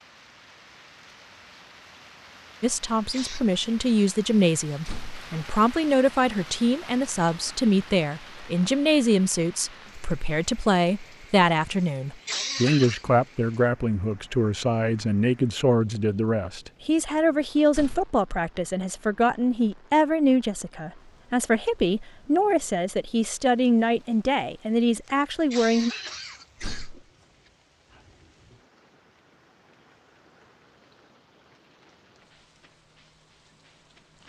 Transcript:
Miss Thompson's permission to use the gymnasium and promptly notified her team and the subs to meet there, in gymnasium suits, prepared to play that afternoon. The English clapped their grappling hooks to her sides and naked swords did the rest. He's head over heels in football practice and has forgotten he ever knew Jessica. As for Hippie, Nora says that he's studying night and day and that he's actually worrying.